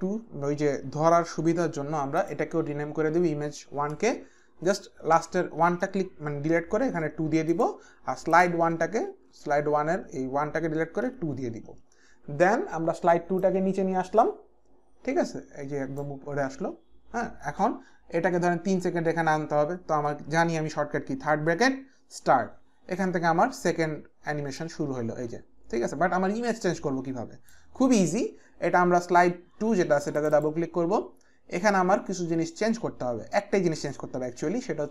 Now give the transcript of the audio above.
2 ওই যে ধরার সুবিধার জন্য আমরা এটাকেও রিনেম করে দেব ইমেজ 1 কে জাস্ট লাস্টের 1টা ক্লিক মানে ডিলিট করে এখানে 2 দিয়ে দিব আর স্লাইড 1টাকে স্লাইড 1 এর এই 1টাকে ডিলিট করে 2 দিয়ে দিব দেন আমরা স্লাইড 2টাকে নিচে নিয়ে আসলাম ঠিক আছে এই যে একদম উপরে আসলো হ্যাঁ এখন এটাকে ধরেন 3 সেকেন্ড এখানে আনতে হবে তো আমরা জানি আমি shortcut key third bracket start এখান থেকে আমার সেকেন্ড অ্যানিমেশন শুরু হলো এই যে ঠিক আছে বাট আমার ইমেজ চেঞ্জ করব কিভাবে খুব ইজি এটা আমরা স্লাইড 2 যেটা সেটাতে ডাবল ক্লিক করব এখানে আমার কিছু জিনিস চেঞ্জ করতে হবে একটাই জিনিস চেঞ্জ করতে হবে অ্যাকচুয়ালি সেটা